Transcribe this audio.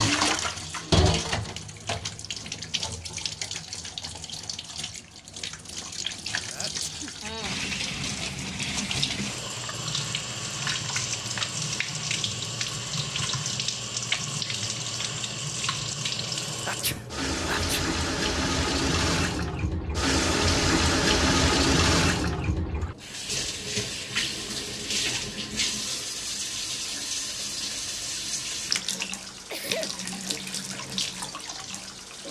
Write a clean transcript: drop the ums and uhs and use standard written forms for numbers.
(no speech)